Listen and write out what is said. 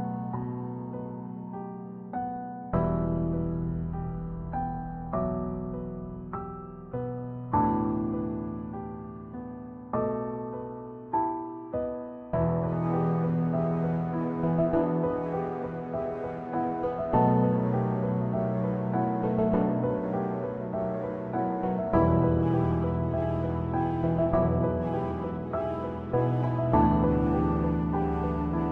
(no speech)